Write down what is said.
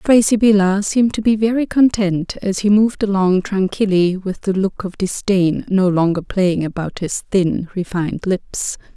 Fray Sibylla seemed to be very content as he moved along tranquilly with the look of disdain no longer playing about his thin, refined lips.